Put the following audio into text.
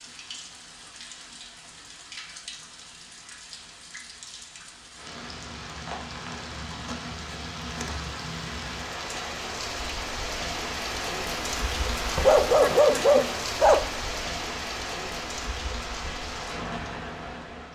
(no speech)